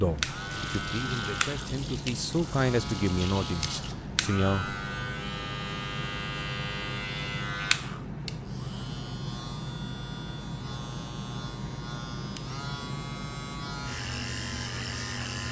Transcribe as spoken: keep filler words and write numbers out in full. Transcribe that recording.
door. To please and request him to be so kind as to give me an audience. Signor.